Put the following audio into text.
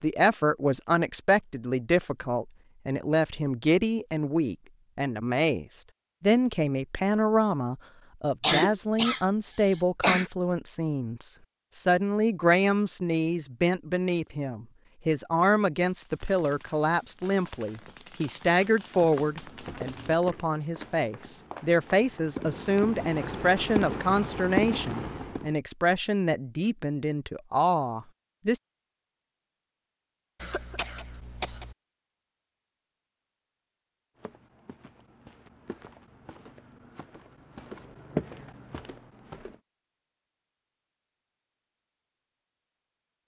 The effort was unexpectedly difficult, and it left him giddy and weak and amazed. Then came a panorama of dazzling, unstable, confluent scenes. Suddenly Graham's knees bent beneath him. His arm against the pillar collapsed limply. He staggered forward and fell upon his face. Their faces assumed an expression of consternation, an expression that deepened into awe.